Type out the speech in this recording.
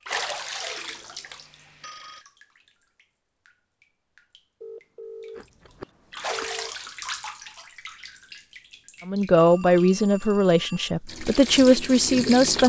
Come and go by reason of her relationship, but that she was to receive no special